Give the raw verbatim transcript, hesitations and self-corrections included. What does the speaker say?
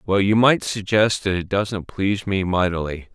Well, you might suggest that it doesn't please me mightily.